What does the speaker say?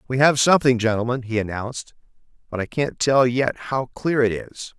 "We have something, gentlemen," he announced, "but I can't tell yet how clear it is."